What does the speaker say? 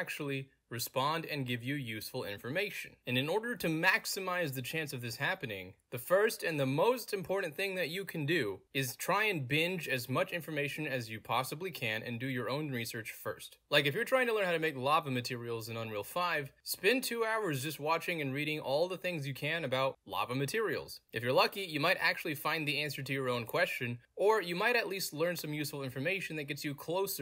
actually respond and give you useful information. And in order to maximize the chance of this happening, the first and the most important thing that you can do is try and binge as much information as you possibly can and do your own research first. Like if you're trying to learn how to make lava materials in Unreal 5, spend 2 hours just watching and reading all the things you can about lava materials. If you're lucky, you might actually find the answer to your own question, or you might at least learn some useful information that gets you closer